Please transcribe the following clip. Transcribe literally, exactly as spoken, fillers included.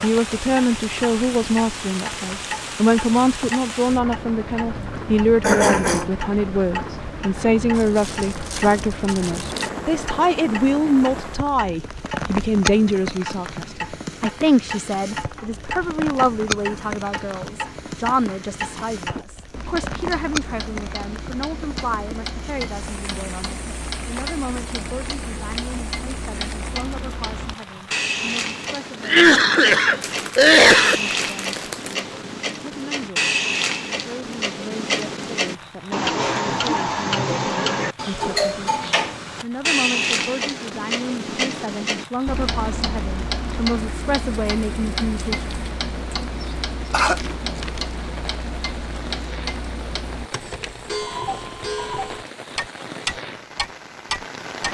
He was determined to show who was master in that house, and when commands could not draw Nanna from the kennel, he lured her out of it with honeyed words, and seizing her roughly, dragged her from the nursery. "This tie it will not tie!" He became dangerously sarcastic. "I think," she said, "it is perfectly lovely the way you talk about girls. John, though, just despises us. Of course, Peter had been trifling with them, for no one can fly unless the fairy dust has been going on him." In another moment, she had boldly through dining room and twenty-seven and flung up her claws to heaven, and made expressive In another moment, she had boldly through dining room and twenty-seven and flung up her paws to heaven, her most expressive way of making the communication.